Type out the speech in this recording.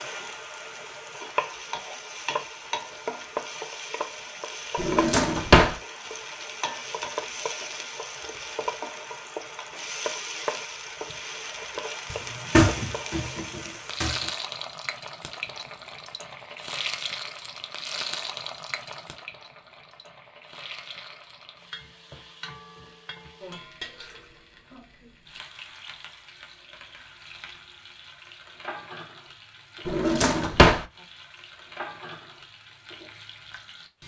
(no speech)